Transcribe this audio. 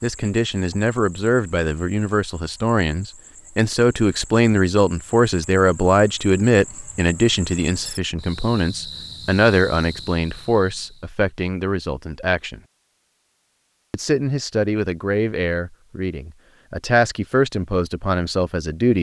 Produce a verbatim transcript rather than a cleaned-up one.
This condition is never observed by the universal historians, and so to explain the resultant forces they are obliged to admit, in addition to the insufficient components, another unexplained force affecting the resultant action. He would sit in his study with a grave air, reading, a task he first imposed upon himself as a duty,